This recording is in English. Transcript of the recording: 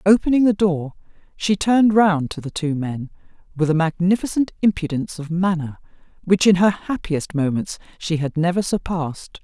Opening the door, she turned round to the two men, with a magnificent impudence of manner, which in her happiest moments she had never surpassed.